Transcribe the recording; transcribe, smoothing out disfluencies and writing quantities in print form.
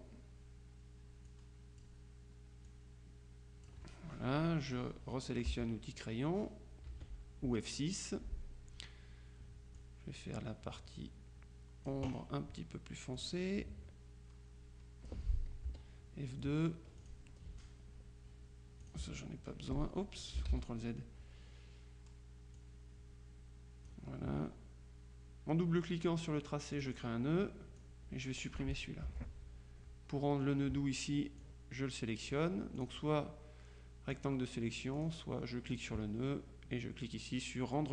Voilà, je resélectionne l'outil crayon ou F6. Je vais faire la partie ombre un petit peu plus foncée. F2. Ça, j'en ai pas besoin. Oups, CTRL Z. Voilà. En double-cliquant sur le tracé, je crée un nœud et je vais supprimer celui-là. Pour rendre le nœud doux ici, je le sélectionne. Donc soit rectangle de sélection, soit je clique sur le nœud et je clique ici sur rendre